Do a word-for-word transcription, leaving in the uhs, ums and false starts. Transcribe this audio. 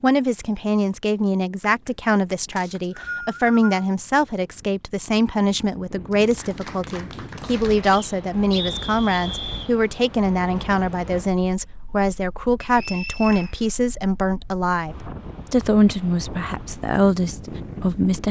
One of his companions gave me an exact account of this tragedy, affirming that himself had escaped the same punishment with the greatest difficulty. He believed also that many of his comrades, who were taken in that encounter by those Indians, were as their cruel captain torn in pieces and burnt alive. Mister Thornton was perhaps the eldest of Mister